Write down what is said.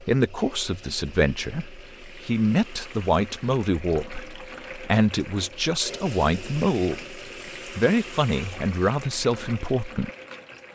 In the course of this adventure, he met the white Mouldiwarp, and it was just a white mole, very funny and rather self-important.